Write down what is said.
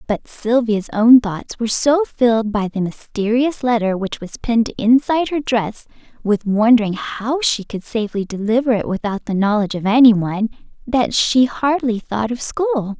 But Sylvia's own thoughts were so filled by the mysterious letter which was pinned inside her dress, with wondering how she could safely deliver it without the knowledge of anyone, that she hardly thought of school.